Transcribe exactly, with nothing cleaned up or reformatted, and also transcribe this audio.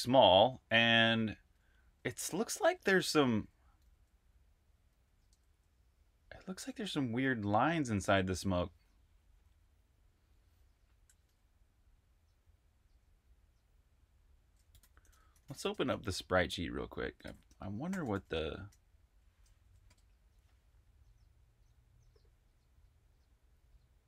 small, and it looks like there's some it looks like there's some weird lines inside the smoke. Let's open up the sprite sheet real quick. I, I wonder what the